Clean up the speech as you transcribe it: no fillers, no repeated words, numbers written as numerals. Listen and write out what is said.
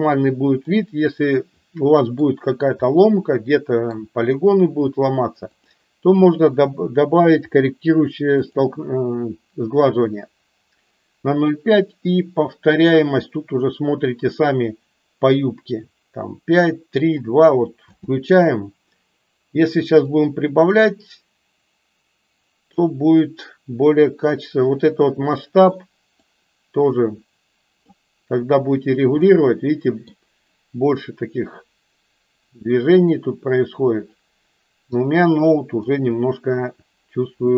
Нормальный будет вид, если у вас будет какая-то ломка, где-то полигоны будут ломаться, то можно добавить корректирующее сглаживание на 0,5 и повторяемость тут уже смотрите сами по юбке. Там 5, 3, 2, вот включаем. Если сейчас будем прибавлять, то будет более качественно. Вот это вот масштаб тоже, когда будете регулировать, видите, больше таких движений тут происходит. Но у меня ноут уже немножко чувствую